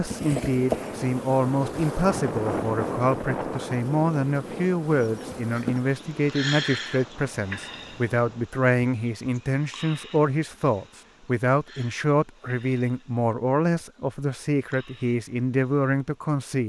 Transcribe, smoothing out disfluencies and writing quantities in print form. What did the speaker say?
does indeed seem almost impossible for a culprit to say more than a few words in an investigating magistrate's presence, without betraying his intentions or his thoughts, without, in short, revealing more or less of the secret he is endeavoring to conceal.